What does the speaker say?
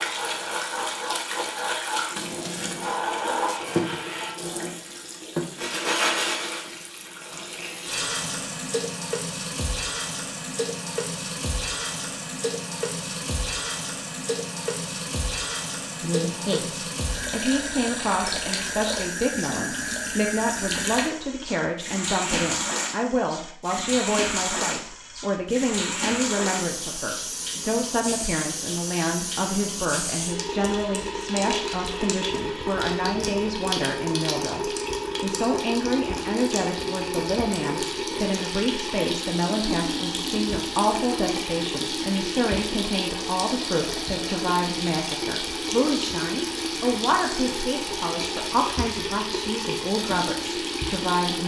Rule 8. If he came across an especially big melon, McNutt would lug it to the carriage and dump it in. I will, while she avoids my sight, or the giving me any remembrance of her. Joe's sudden appearance in the land of his birth and his generally smashed-up condition were a 9 days' wonder in Millville. He was so angry and energetic towards the little man that in the brief space the melon patch was a scene of awful devastation, and the surrey contained all the fruit that survived the massacre. Moonshine, a waterproof face polish for all kinds of black shoes and old rubbers, survived